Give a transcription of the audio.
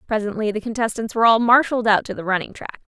Presently, the contestants were all marshaled out to the running track.